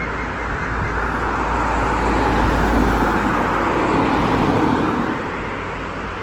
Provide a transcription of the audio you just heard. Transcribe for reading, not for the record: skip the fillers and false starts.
(no speech)